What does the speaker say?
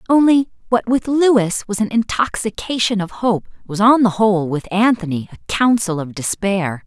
Only what with Louis was an intoxication of hope was on the whole with Anthony a counsel of despair.